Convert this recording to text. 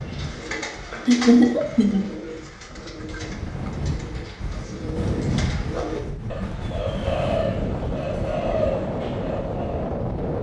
(no speech)